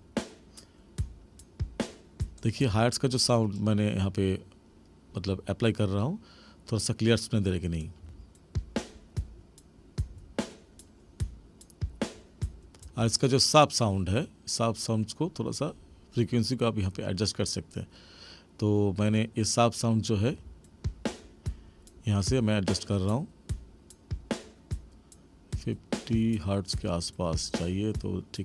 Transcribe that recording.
देखिए हाइट्स का जो साउंड मैंने यहाँ पे मतलब अप्लाई कर रहा हूँ, थोड़ा सा क्लियर सुनाई दे रहा है कि नहीं। और इसका जो साफ साउंड है, साफ साउंड को थोड़ा सा फ्रीक्वेंसी को आप यहाँ पे एडजस्ट कर सकते हैं। तो मैंने ये साफ साउंड जो है यहाँ से मैं एडजस्ट कर रहा हूँ, 50 हर्ट्ज के आसपास चाहिए तो ठीक